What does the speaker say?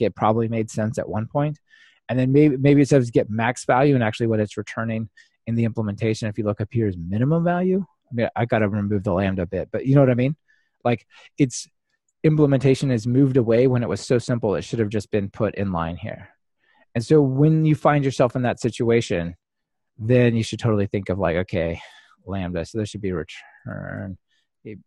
it probably made sense at one point. And then maybe it says get max value, and actually what it's returning in the implementation, if you look up here, is minimum value. I mean, I got to remove the Lambda bit, but you know what I mean? Like its implementation has moved away when it was so simple. It should have just been put in line here. And so when you find yourself in that situation, then you should totally think of like, okay, Lambda. So there should be return